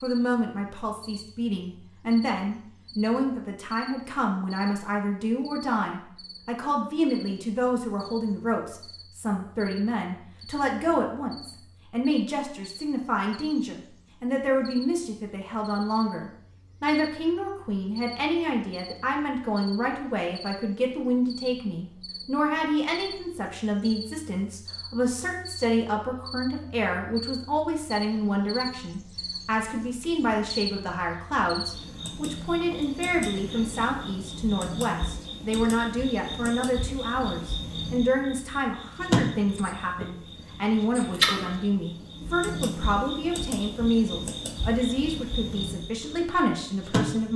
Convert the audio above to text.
For the moment my pulse ceased beating, and then, knowing that the time had come when I must either do or die, I called vehemently to those who were holding the ropes, some 30 men, to let go at once, and made gestures signifying danger, and that there would be mischief if they held on longer. Neither king nor queen had any idea that I meant going right away if I could get the wind to take me, nor had he any conception of the existence of a certain steady upper current of air which was always setting in one direction, as could be seen by the shape of the higher clouds, which pointed invariably from southeast to northwest. They were not due yet for another 2 hours, and during this time 100 things might happen, any one of which would undo me. Verdict would probably be obtained for measles, a disease which could be sufficiently punished in a person of